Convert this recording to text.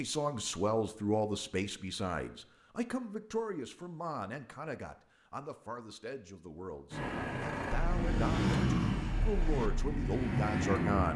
song swells through all the space besides. I come victorious from Mon and Kanagat on the farthest edge of the worlds. And thou and I, O lords, when the old gods are gone,